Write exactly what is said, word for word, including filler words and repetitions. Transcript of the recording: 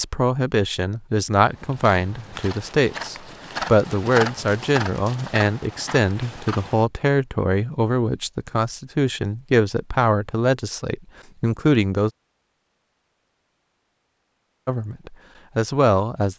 prohibition is not confined to the states, but the words are general and extend to the whole territory over which the Constitution gives it power to legislate, including those government, as well as